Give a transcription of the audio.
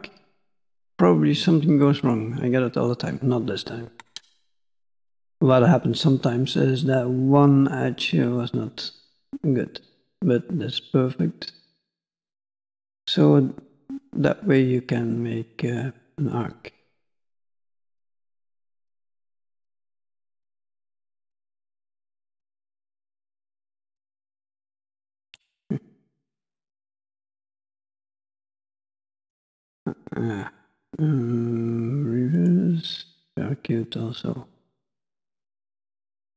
Probably something goes wrong. I get it all the time, not this time. What happens sometimes is that one edge here was not good, but that's perfect. So that way you can make an arc. Reverse, circuit also.